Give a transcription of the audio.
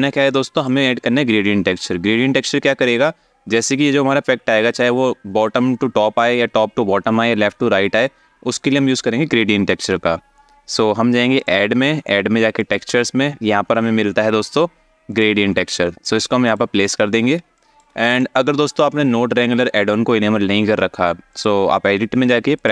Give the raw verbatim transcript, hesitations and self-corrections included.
क्या है दोस्तों, हमें ऐड करना है ग्रेडियंट टेक्सचर। ग्रेडियंट टेक्सचर क्या करेगा, जैसे कि ये जो हमारा इफेक्ट आएगा, चाहे वो बॉटम टू टॉप आए या टॉप टू बॉटम आए या लेफ्ट टू राइट आए, उसके लिए हम यूज़ करेंगे ग्रेडियंट टेक्सचर का। सो so, हम जाएंगे ऐड में, ऐड में जाके टेक्सचर्स में, यहाँ पर हमें मिलता है दोस्तों ग्रेडियंट टेक्सचर। सो so, इसको हम यहाँ पर प्लेस कर देंगे। एंड अगर दोस्तों आपने नोड रेंगुलर एड ऑन को इनेबल नहीं कर रखा, सो so, आप एडिट में जाके